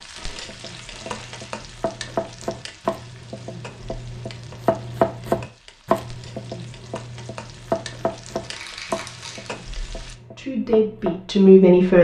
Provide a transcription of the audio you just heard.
Too dead beat to move any further.